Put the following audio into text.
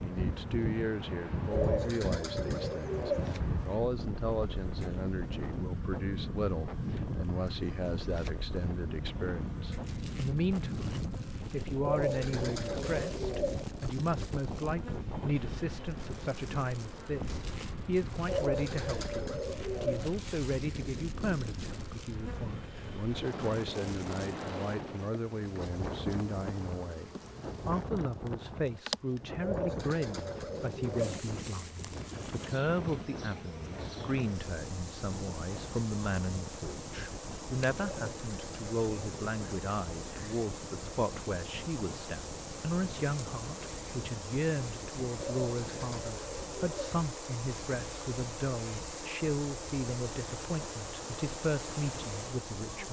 He needs 2 years here to fully realize these things. All his intelligence and energy will produce little unless he has that extended experience. In the meantime, if you are in any way distressed, and you must most likely need assistance at such a time as this, he is quite ready to help you. He is also ready to give you permanent help if you require it. Once or twice in the night, a light northerly wind soon dying away. Arthur Lovell's face grew terribly grave as he read these lines. The curve of the avenue screened her in some wise from the man in the porch, who never happened to roll his languid eyes towards the spot where she was standing. The generous young heart, which had yearned towards Laura's father, had sunk in his breast with a dull, chill feeling of disappointment at his first meeting with the rich man.